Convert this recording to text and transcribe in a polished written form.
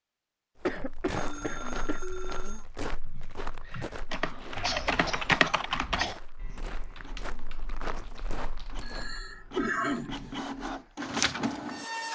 (no speech)